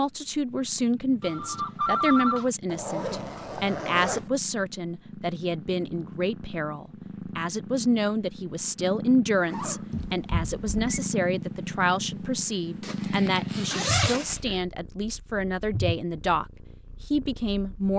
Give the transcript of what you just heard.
The multitude were soon convinced that their member was innocent, and as it was certain that he had been in great peril, as it was known that he was still in durance, and as it was necessary that the trial should proceed, and that he should still stand at least for another day in the dock, he became more